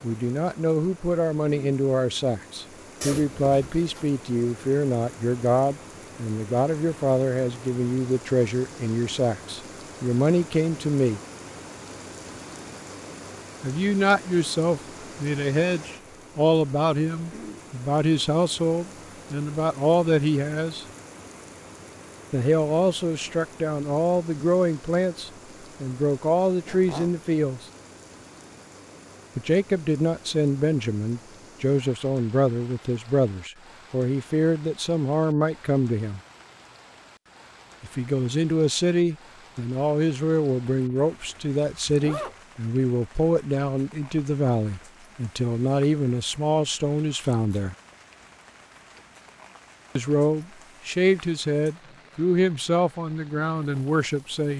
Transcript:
We do not know who put our money into our sacks. He replied, Peace be to you, fear not, your God and the God of your father has given you the treasure in your sacks. Your money came to me. Have you not yourself made a hedge all about him, about his household, and about all that he has? The hail also struck down all the growing plants and broke all the trees in the fields. But Jacob did not send Benjamin, Joseph's own brother, with his brothers, for he feared that some harm might come to him. If he goes into a city, then all Israel will bring ropes to that city, and we will pull it down into the valley, until not even a small stone is found there. His robe, shaved his head, threw himself on the ground and worshipped, saying,